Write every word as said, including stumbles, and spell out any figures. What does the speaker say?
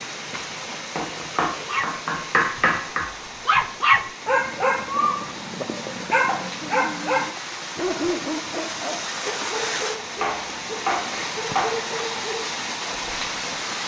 (no speech)